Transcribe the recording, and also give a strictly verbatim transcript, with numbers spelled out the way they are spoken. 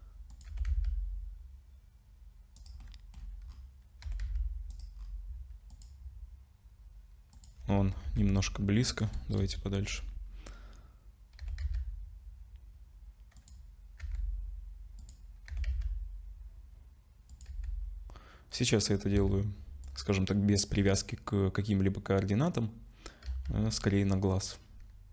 Он немножко близко. Давайте подальше. Сейчас я это делаю, скажем так, без привязки к каким-либо координатам, скорее на глаз.